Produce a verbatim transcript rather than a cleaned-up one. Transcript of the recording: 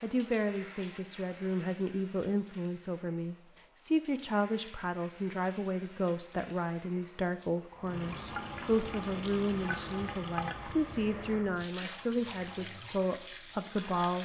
I do verily think this red room has an evil influence over me. See if your childish prattle can drive away the ghosts that ride in these dark old corners, ghosts of a ruined and shameful life. Christmas Eve drew nigh. My silly head was full of the ball